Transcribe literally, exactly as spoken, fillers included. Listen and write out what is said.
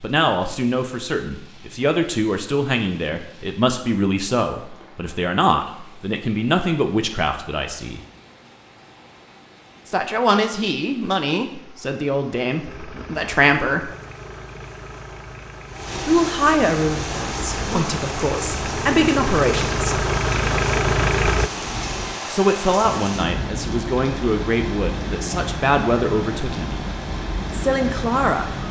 But now I'll soon know for certain. If the other two are still hanging there, it must be really so. But if they are not, then it can be nothing but witchcraft that I see." "Such a one is he, Money," said the old dame, "the tramper." "We will hire a room for us, hunting of course, and begin operations." So it fell out one night, as he was going through a great wood, that such bad weather overtook him. "Selling Clara,"